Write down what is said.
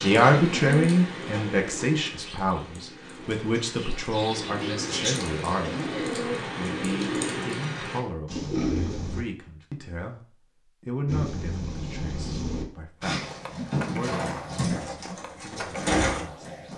The arbitrary and vexatious powers with which the patrols are necessarily armed would be intolerable in free country. It would not be difficult to trace by fact